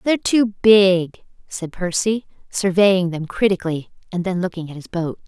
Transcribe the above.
"They're too big," said Percy, surveying them critically and then looking at his boat.